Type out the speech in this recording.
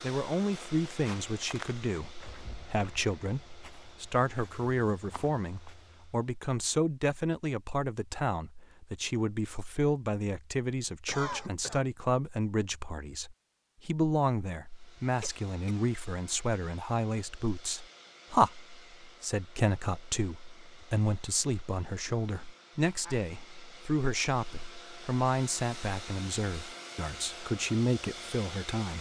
There were only 3 things which she could do: have children, start her career of reforming, or become so definitely a part of the town that she would be fulfilled by the activities of church and study club and bridge parties. He belonged there, masculine in reefer and sweater and high-laced boots. "Ha!" said Kennicott too, and went to sleep on her shoulder. Next day, through her shopping, her mind sat back and observed. Could she make it fill her time?